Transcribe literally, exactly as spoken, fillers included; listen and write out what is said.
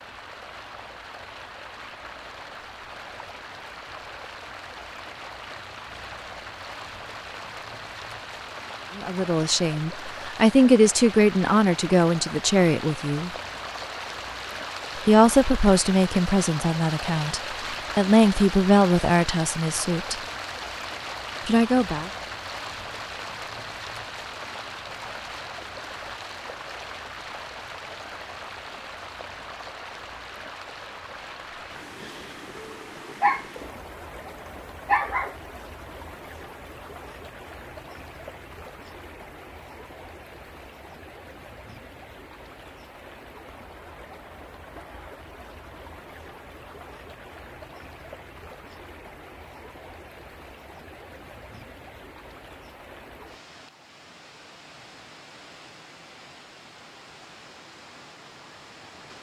A little ashamed. I think it is too great an honor to go into the chariot with you. He also proposed to make him presents on that account. At length he prevailed with Aretas in his suit. Should I go back?